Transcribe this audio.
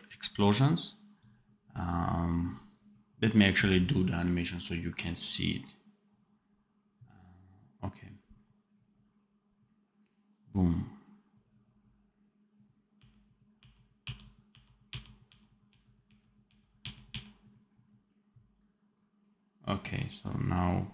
explosions. Let me actually do the animation so you can see it. Okay. Boom. Okay, so now